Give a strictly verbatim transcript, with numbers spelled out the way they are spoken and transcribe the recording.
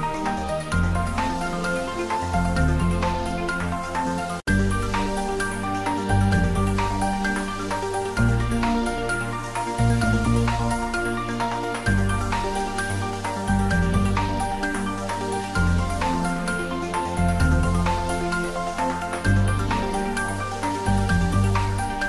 (no speech)